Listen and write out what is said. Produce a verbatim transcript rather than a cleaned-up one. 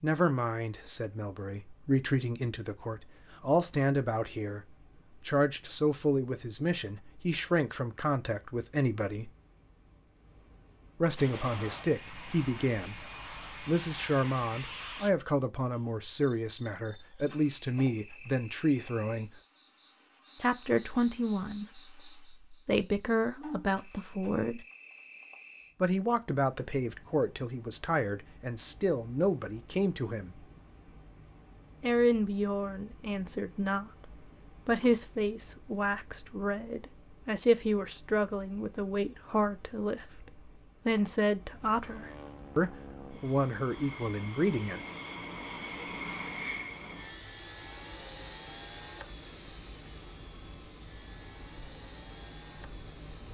"Never mind," said Melbury, retreating into the court. "I'll stand about here." Charged so fully with his mission, he shrank from contact with anybody. Resting upon his stick, he began. "Missus Charmand, I have called upon a more serious matter, at least to me, than tree-throwing." Chapter twenty-one. They bicker about the ford. But he walked about the paved court till he was tired, and still nobody came to him. Arinbjorn answered not, but his face waxed red, as if he were struggling with a weight hard to lift. Then said to Otter, one her equal in breeding it.